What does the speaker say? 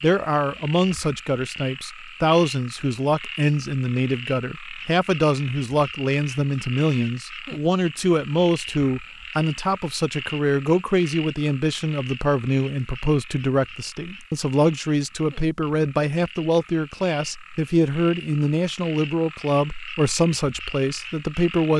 There are, among such gutter snipes, thousands whose luck ends in the native gutter, half a dozen whose luck lands them into millions, one or two at most who, on the top of such a career, go crazy with the ambition of the parvenu and propose to direct the state of luxuries to a paper read by half the wealthier class if he had heard in the National Liberal Club or some such place that the paper was